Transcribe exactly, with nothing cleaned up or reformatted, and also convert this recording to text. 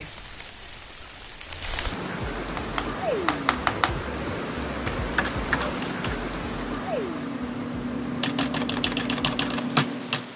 (no speech)